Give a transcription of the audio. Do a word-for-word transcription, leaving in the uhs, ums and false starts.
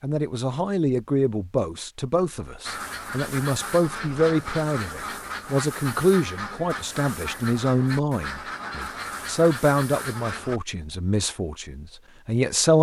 and that it was a highly agreeable boast to both of us, and that we must both be very proud of it, was a conclusion quite established in his own mind. So bound up with my fortunes and misfortunes, and yet so